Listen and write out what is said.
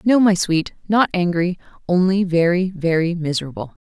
No, my sweet, not angry, only very, very miserable.